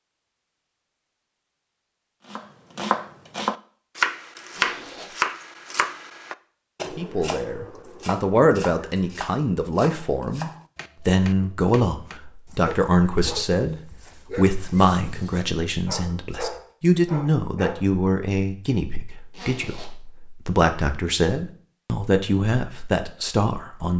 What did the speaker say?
People there, not worried about any kind of life form. Then go along, Dr. Arnquist said, with my congratulations and blessing. You didn't know that you were a guinea pig, did you? The Black Doctor said. Now that you have that star on